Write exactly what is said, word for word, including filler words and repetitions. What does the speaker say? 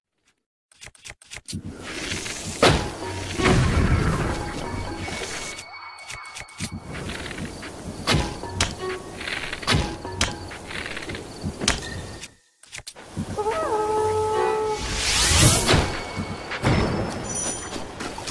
(no speech)